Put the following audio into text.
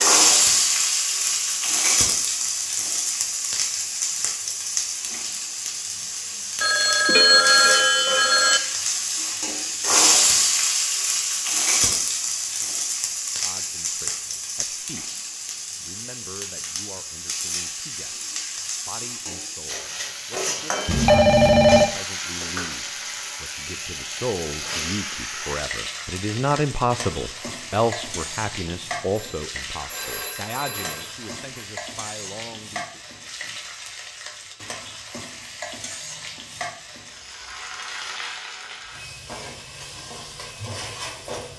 Remember that you are entertaining two guests, body and soul. What you give to the present you lose. What you give to the soul, you keep forever. But it is not impossible. Else were happiness also impossible. Diogenes, who was sent as a spy long before.